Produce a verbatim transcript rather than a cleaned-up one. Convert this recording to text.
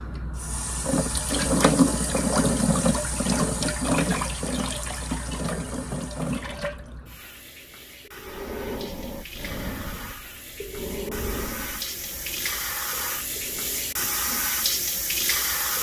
(no speech)